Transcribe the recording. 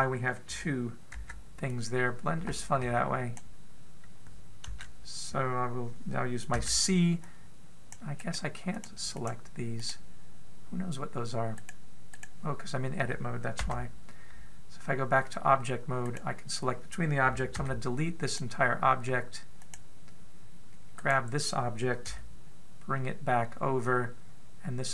we have two things there. Blender's funny that way. So I will now use my C. I guess I can't select these. Who knows what those are? Oh, because I'm in edit mode, that's why. So if I go back to object mode, I can select between the objects. I'm going to delete this entire object, grab this object, bring it back over, and this